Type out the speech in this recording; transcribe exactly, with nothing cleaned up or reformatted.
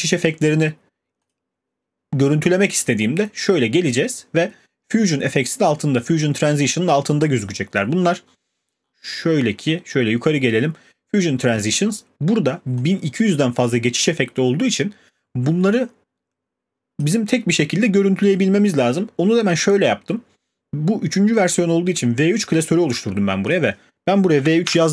geçiş efektlerini görüntülemek istediğimde şöyle geleceğiz ve Fusion Effects'in altında, Fusion Transition'ın altında gözükecekler bunlar. Şöyle ki şöyle yukarı gelelim. Fusion Transitions burada bin iki yüzden fazla geçiş efekti olduğu için bunları bizim tek bir şekilde görüntüleyebilmemiz lazım. Onu da ben şöyle yaptım. Bu üçüncü versiyon olduğu için V üç klasörü oluşturdum ben buraya ve ben buraya V üç yazdım.